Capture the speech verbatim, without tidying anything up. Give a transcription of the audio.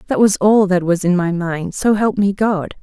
That was all that was in my mind, so help me God.